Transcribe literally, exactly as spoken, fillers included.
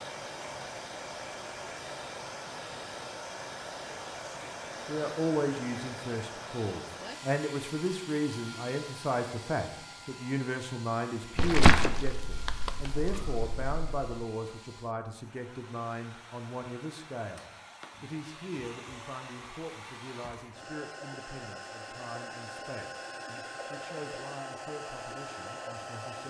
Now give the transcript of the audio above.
We are always using first cause, and it was for this reason I emphasised the fact that the universal mind is purely subjective, and therefore bound by the laws which apply to subjective mind on whatever scale. It is here that we find the importance of realising spirit's independence of time and space, which shows why a third proposition is necessary.